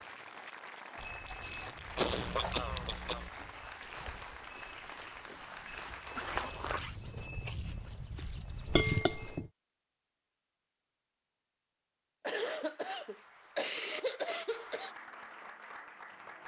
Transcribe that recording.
(no speech)